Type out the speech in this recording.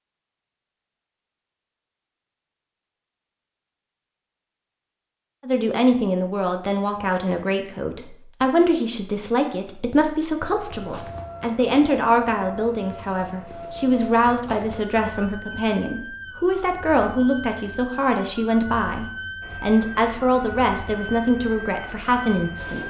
Rather do anything in the world than walk out in a greatcoat. I wonder he should dislike it. It must be so comfortable. As they entered Argyle Buildings, however, she was roused by this address from her companion. "Who is that girl who looked at you so hard as she went by?" And as for all the rest, there was nothing to regret for half an instant.